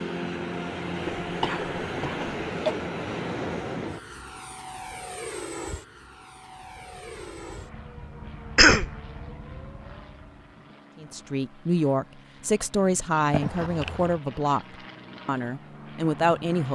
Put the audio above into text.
Street, New York, 6 stories high and covering a quarter of a block, and without any